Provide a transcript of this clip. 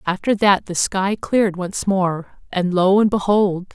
After that the sky cleared once more, and lo and behold,